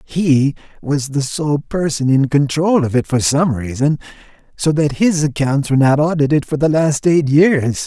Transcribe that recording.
He was the sole person in control of it for some reason, so that his accounts were not audited for the last 8 years.